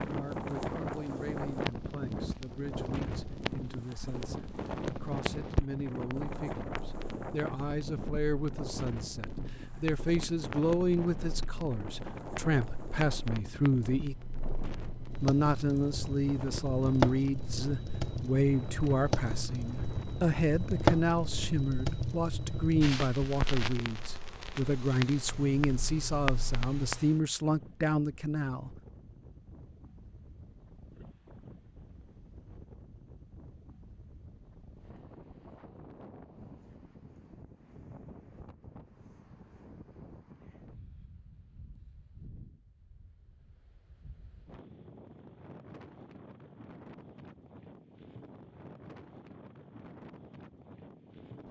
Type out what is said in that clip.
marked with crumbling railing and planks. The bridge leads into the sunset. Across it many lonely figures, their eyes aflare with the sunset, their faces glowing with its colors, tramp past me through the ether. Monotonously the solemn reeds wave to our passing. Ahead the canal shimmered, washed green by the water weeds. With a grinding swing and seesaw of sound, the steamer slunk down the canal.